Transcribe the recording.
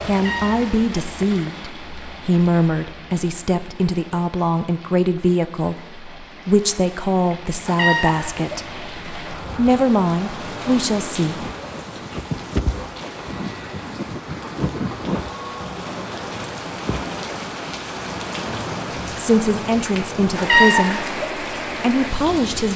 "Can I be deceived?" he murmured as he stepped into the oblong and grated vehicle which they call the salad basket. "Never mind, we shall see." Since his entrance into the prison, and he polished his